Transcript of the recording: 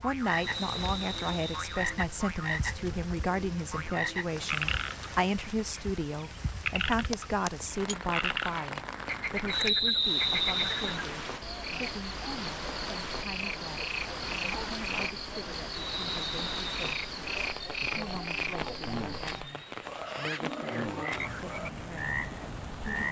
One night, not long after I had expressed my sentiments to him regarding his infatuation, I entered his studio and found his goddess seated by the fire, with her shapely feet up on the fender, taking calmly some tiny breaths, and holding a lighted cigarette between her dainty teeth. A few moments later the door opened, and there was the Earl in silken train. He was